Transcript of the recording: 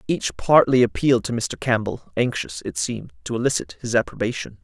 Each partly appealed to Mr. Campbell, anxious, it seemed, to elicit his approbation.